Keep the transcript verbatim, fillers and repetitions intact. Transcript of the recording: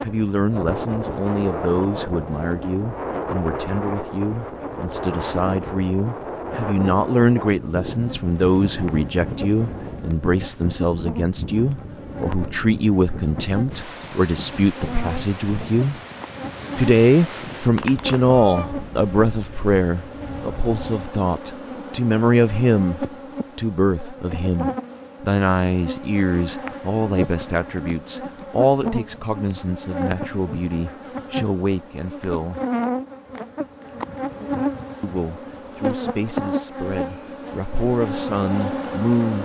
Have you learned lessons only of those who admired you, and were tender with you, and stood aside for you? Have you not learned great lessons from those who reject you, and brace themselves against you, or who treat you with contempt, or dispute the passage with you? Today, from each and all, a breath of prayer, a pulse of thought, to memory of him, to birth of him. Thine eyes, ears, all thy best attributes, all that takes cognizance of natural beauty, shall wake and fill. Google, through spaces spread, rapport of sun, moon,